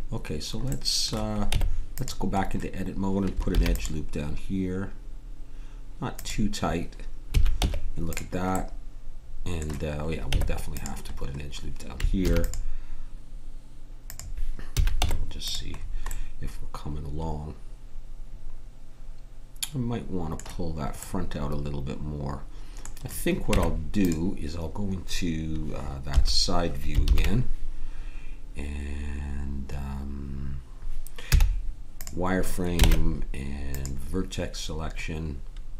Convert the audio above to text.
Okay, so let's go back into edit mode and put an edge loop down here. Not too tight. And look at that. And oh yeah, we'll definitely have to put an edge loop down here. We'll just see if we're coming along. I might want to pull that front out a little bit more. I think what I'll do is I'll go into that side view again and wireframe and vertex selection.